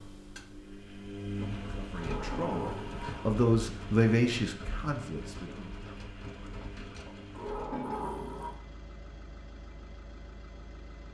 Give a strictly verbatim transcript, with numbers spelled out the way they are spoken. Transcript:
Control of those vivacious conflicts between